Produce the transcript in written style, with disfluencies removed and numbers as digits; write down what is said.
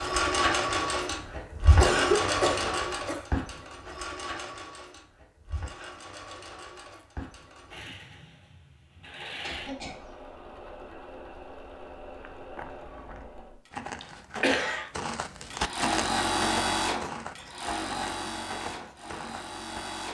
(no speech)